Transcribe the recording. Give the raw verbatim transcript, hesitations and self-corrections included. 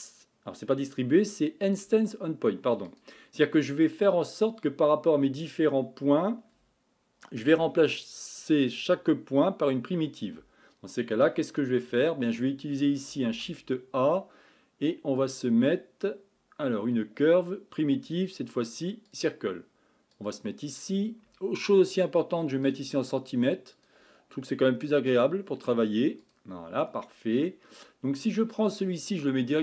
alors c'est pas distribué, c'est instance on point, pardon. C'est-à-dire que je vais faire en sorte que par rapport à mes différents points, je vais remplacer chaque point par une primitive. Dans ces cas-là, qu'est-ce que je vais faire? Bien, je vais utiliser ici un Shift A et on va se mettre, alors une curve primitive, cette fois-ci circle. On va se mettre ici. Chose aussi importante, je vais mettre ici en centimètres. Je trouve que c'est quand même plus agréable pour travailler. Voilà, parfait. Donc si je prends celui-ci, je le mets directement